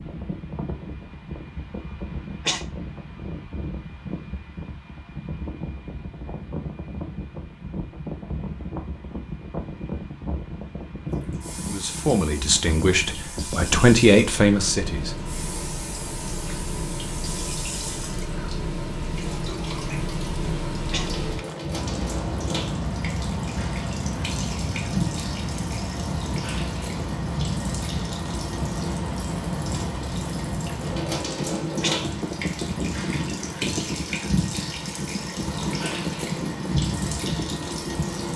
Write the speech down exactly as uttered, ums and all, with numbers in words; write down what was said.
It was formerly distinguished by twenty-eight famous cities.